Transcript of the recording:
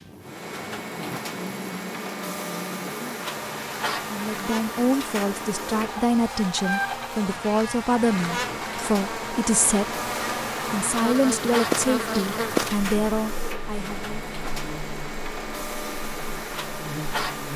Let thine own faults distract thine attention from the faults of other men. For it is said, in silence dwelleth safety, and thereon I have